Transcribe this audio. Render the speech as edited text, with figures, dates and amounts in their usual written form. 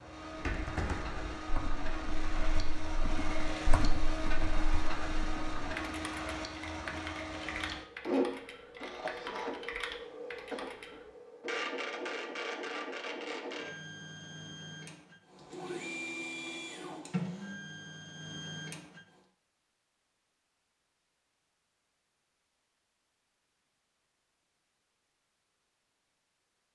(no speech)